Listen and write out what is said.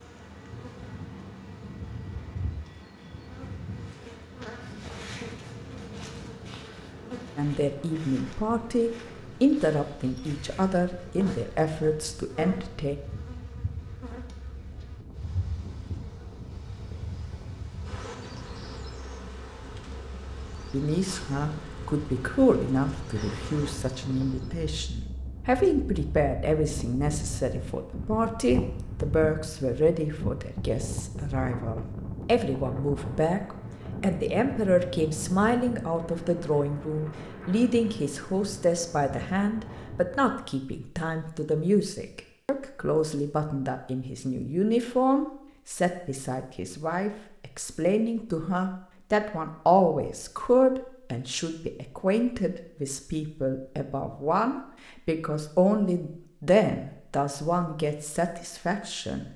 And their evening party, interrupting each other in their efforts to entertain. Vinisha could be cruel enough to refuse such an invitation. Having prepared everything necessary for the party, the Burkes were ready for their guests' arrival. Everyone moved back, and the Emperor came smiling out of the drawing room, leading his hostess by the hand, but not keeping time to the music. Burke, closely buttoned up in his new uniform, sat beside his wife, explaining to her that one always could and should be acquainted with people above one, because only then does one get satisfaction